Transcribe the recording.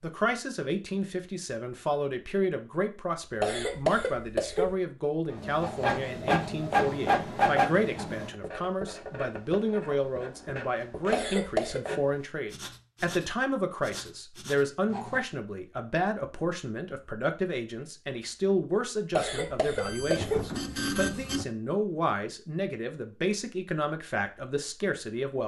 The crisis of 1857 followed a period of great prosperity marked by the discovery of gold in California in 1848, by great expansion of commerce, by the building of railroads, and by a great increase in foreign trade. At the time of a crisis, there is unquestionably a bad apportionment of productive agents and a still worse adjustment of their valuations. But these in no wise negative the basic economic fact of the scarcity of wealth.